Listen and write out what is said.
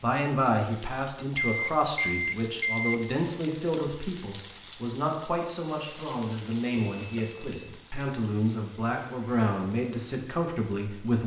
By and by he passed into a cross street which, although densely filled with people, was not quite so much thronged as the main one he had quitted. Pantaloons of black or brown, made to sit comfortably, with